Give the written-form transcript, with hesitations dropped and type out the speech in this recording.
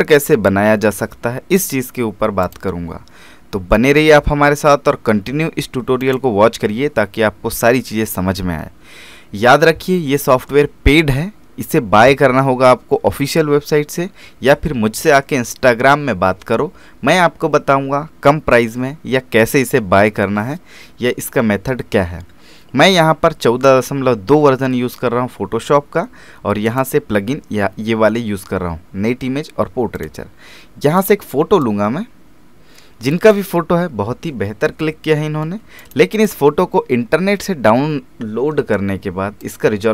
कैसे बनाया जा सकता है इस चीज़ के ऊपर बात करूँगा। तो बने रहिए आप हमारे साथ और कंटिन्यू इस ट्यूटोरियल को वॉच करिए ताकि आपको सारी चीज़ें समझ में आए। याद रखिए ये सॉफ्टवेयर पेड है, इसे बाय करना होगा आपको ऑफिशियल वेबसाइट से या फिर मुझसे आके इंस्टाग्राम में बात करो, मैं आपको बताऊंगा कम प्राइस में या कैसे इसे बाय करना है या इसका मेथड क्या है। मैं यहाँ पर 14.2 वर्जन यूज़ कर रहा हूँ फोटोशॉप का और यहाँ से प्लगइन या ये वाले यूज़ कर रहा हूँ नेट इमेज और पोर्ट्रेचर। यहाँ से एक फ़ोटो लूँगा मैं, जिनका भी फ़ोटो है बहुत ही बेहतर क्लिक किया है इन्होंने, लेकिन इस फ़ोटो को इंटरनेट से डाउनलोड करने के बाद इसका